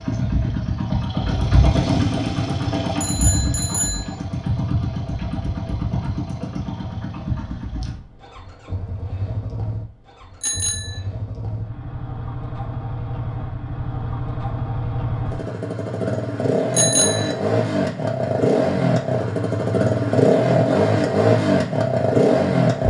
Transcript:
(no speech)